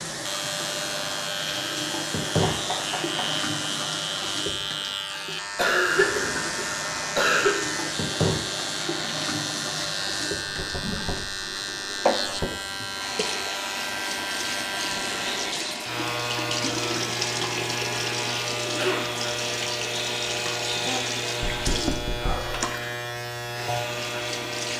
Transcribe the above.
(no speech)